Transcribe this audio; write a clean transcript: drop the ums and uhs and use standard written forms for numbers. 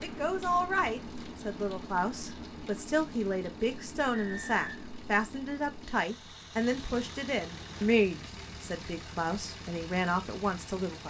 "It goes all right," said Little Klaus, but still he laid a big stone in the sack, fastened it up tight, and then pushed it in. "Made," said Big Klaus, and he ran off at once to Little Klaus.